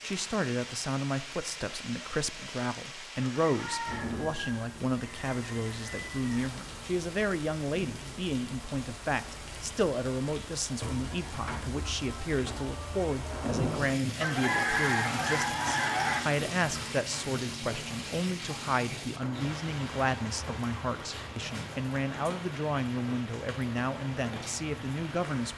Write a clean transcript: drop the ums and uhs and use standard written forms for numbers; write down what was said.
She started at the sound of my footsteps in the crisp gravel, and rose, blushing like one of the cabbage roses that grew near her. She is a very young lady, being, in point of fact, still at a remote distance from the epoch to which she appears to look forward as a grand and enviable period of existence. I had asked that sordid question only to hide the unreasoning gladness of my heart, and ran out of the drawing-room window every now and then to see if the new governess